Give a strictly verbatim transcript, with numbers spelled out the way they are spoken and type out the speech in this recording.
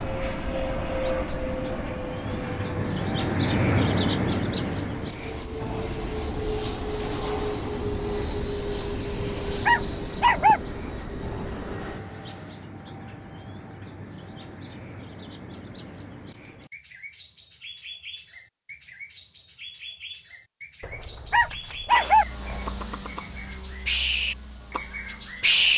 (no speech)